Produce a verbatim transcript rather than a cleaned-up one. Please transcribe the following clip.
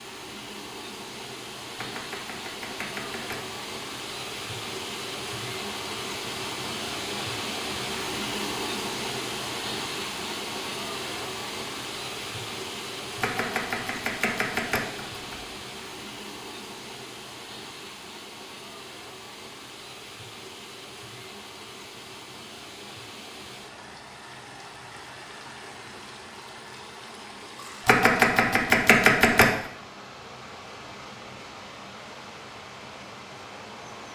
(no speech)